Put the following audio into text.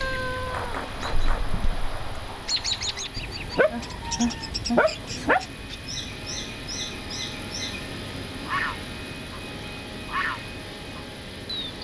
(no speech)